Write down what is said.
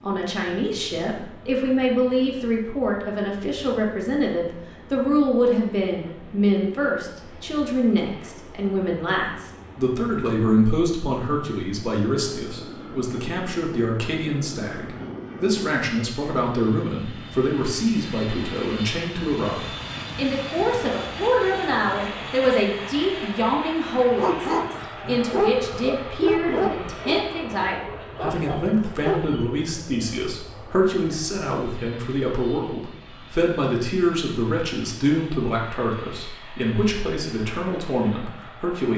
On a Chinese ship, if we may believe the report of an official representative, the rule would have been men first, children next, and women last. The third labor imposed upon Hercules by Eurystheus was the capture of the Arcadian stag. This rashness brought about their ruin, for they were seized by Pluto and chained to a rock. In the course of 1/4 of an hour, there was a deep, yawning hole in the sea, into which Dig peered with intense anxiety. Having at length found and released Theseus, Hercules set out with him for the upper world, fed by the tears of the wretches doomed to black Tartarus, in which place of eternal torment Hercules